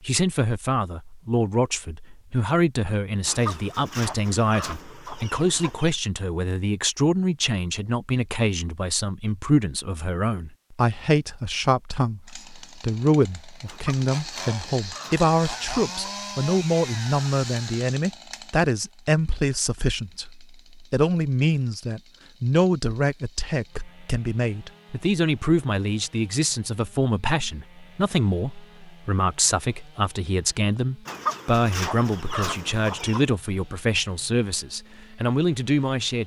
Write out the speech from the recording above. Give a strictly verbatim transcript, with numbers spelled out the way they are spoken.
She sent for her father, Lord Rochford, who hurried to her in a state of the utmost anxiety and closely questioned her whether the extraordinary change had not been occasioned by some imprudence of her own. I hate a sharp tongue, the ruin of kingdom and home. If our troops were no more in number than the enemy, that is amply sufficient. It only means that no direct attack can be made. But these only prove, my liege, the existence of a former passion, nothing more, remarked Suffolk after he had scanned them. Bah, he grumbled because you charge too little for your professional services, and I'm willing to do my share